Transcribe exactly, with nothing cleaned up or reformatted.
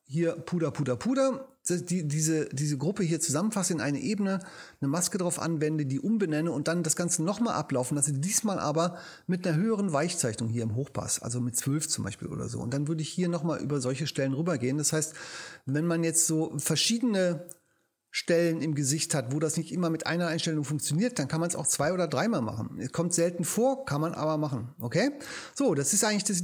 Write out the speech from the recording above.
hier Puder, Puder, Puder, die, diese, diese Gruppe hier zusammenfasse in eine Ebene, eine Maske drauf anwende, die umbenenne und dann das Ganze nochmal ablaufen lasse, diesmal aber mit einer höheren Weichzeichnung hier im Hochpass, also mit zwölf zum Beispiel oder so. Und dann würde ich hier nochmal über solche Stellen rübergehen. Das heißt, wenn man jetzt so verschiedene Stellen im Gesicht hat, wo das nicht immer mit einer Einstellung funktioniert, dann kann man es auch zwei- oder dreimal machen. Es kommt selten vor, kann man aber machen. Okay? So, das ist eigentlich das